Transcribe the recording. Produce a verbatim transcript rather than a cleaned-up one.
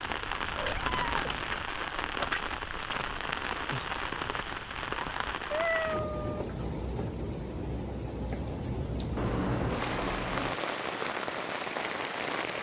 (no speech)